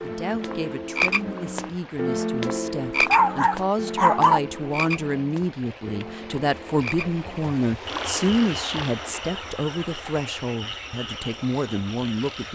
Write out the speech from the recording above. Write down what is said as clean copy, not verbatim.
Doubt gave a tremulous eagerness to her step, and caused her eye to wander immediately to that forbidden corner. Soon as she had stepped over the threshold, had to take more than one look at